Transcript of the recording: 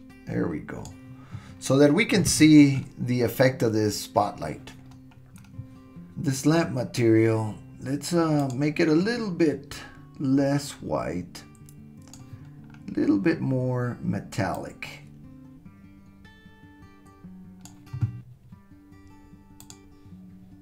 There we go. So that we can see the effect of this spotlight. This lamp material, let's make it a little bit less white, a little bit more metallic.